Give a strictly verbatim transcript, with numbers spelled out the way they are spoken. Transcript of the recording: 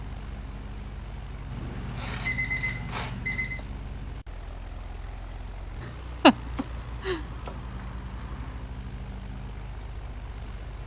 (no speech)